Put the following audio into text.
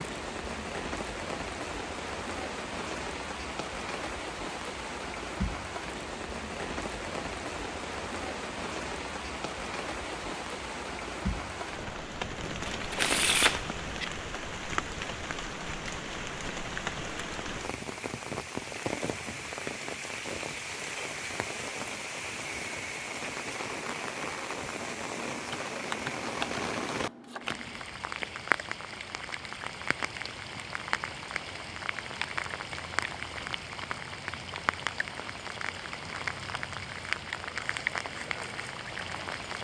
(no speech)